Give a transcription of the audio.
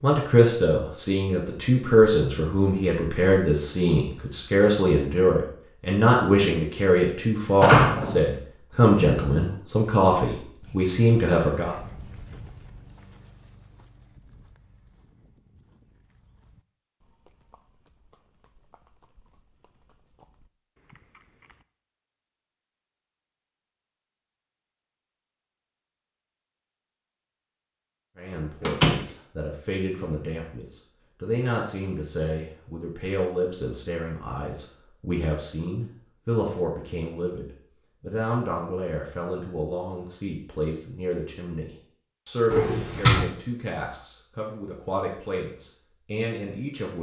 Monte Cristo, seeing that the two persons for whom he had prepared this scene could scarcely endure it, and not wishing to carry it too far, said, "Come, gentlemen, some coffee. We seem to have forgotten." Portraits that have faded from the dampness, do they not seem to say, with their pale lips and staring eyes, "We have seen"? Villefort became livid. Madame Danglars fell into a long seat placed near the chimney. Servants carried in 2 casks covered with aquatic plants, and in each of